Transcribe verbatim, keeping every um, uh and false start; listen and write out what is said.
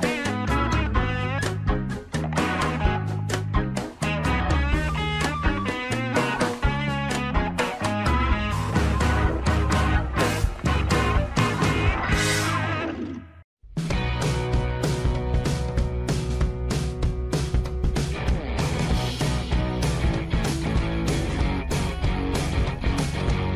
(no speech)